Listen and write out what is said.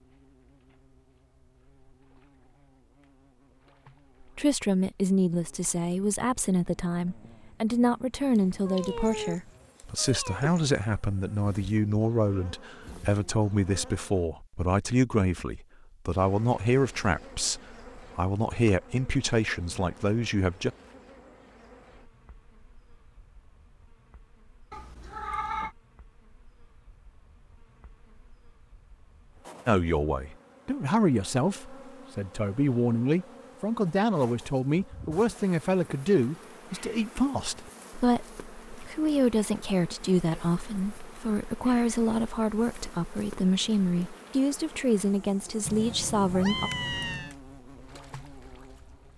Tristram, it is needless to say, was absent at the time, and did not return until their departure. But sister, how does it happen that neither you nor Roland ever told me this before? But I tell you gravely that I will not hear of traps. I will not hear imputations like those you have just... Know your way. Don't hurry yourself, said Toby warningly. For Uncle Dan always told me the worst thing a fella could do is to eat fast. But Coo ee oh doesn't care to do that often, for it requires a lot of hard work to operate the machinery. Accused of treason against his liege sovereign...